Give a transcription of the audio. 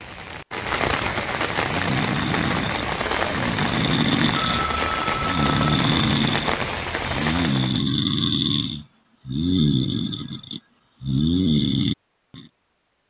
(no speech)